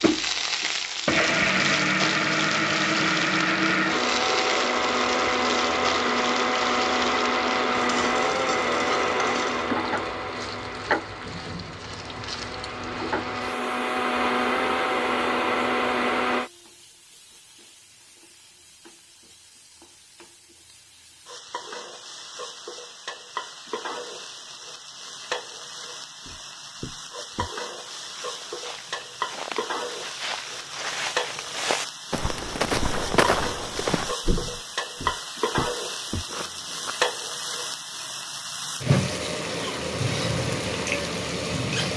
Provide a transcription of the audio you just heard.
(no speech)